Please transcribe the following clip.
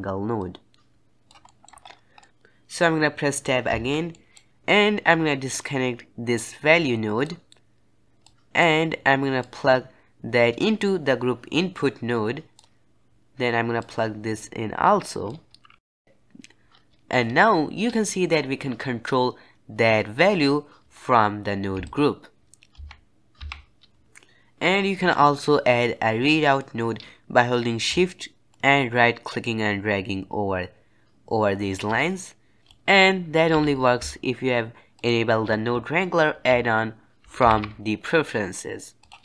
node. So I'm gonna press tab again, and I'm gonna disconnect this value node, and I'm gonna plug that into the group input node. Then I'm gonna plug this in also, and now you can see that we can control that value from the node group. And you can also add a readout node by holding shift and right clicking and dragging over these lines, and that only works if you have enabled the node wrangler add-on from the preferences.